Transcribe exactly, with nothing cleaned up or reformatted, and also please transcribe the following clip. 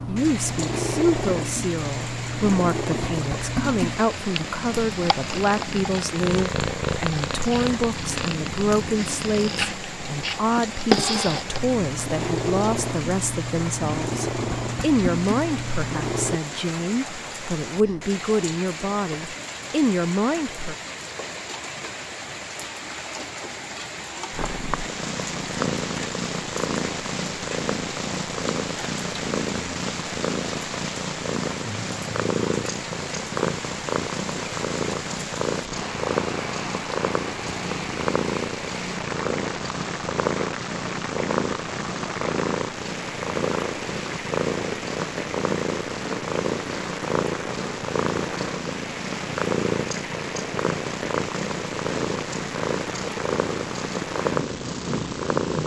You speak soothful, Cyril, remarked the phoenix, coming out from the cupboard where the black beetles live, and the torn books and the broken slates and odd pieces of toys that had lost the rest of themselves. In your mind, perhaps, said Jane, but it wouldn't be good in your body. In your mind, perhaps.